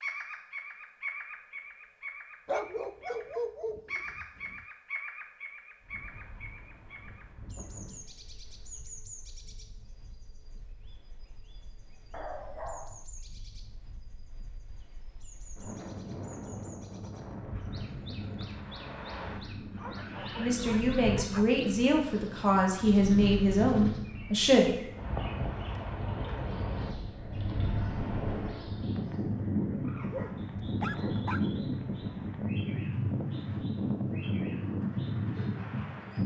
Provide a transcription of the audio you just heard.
Mr. Eubank's great zeal for the cause he has made his own. I should.